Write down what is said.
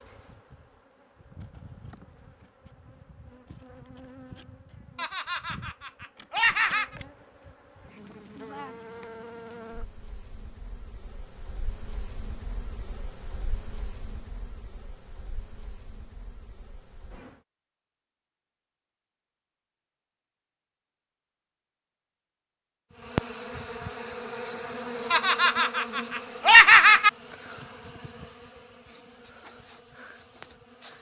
(no speech)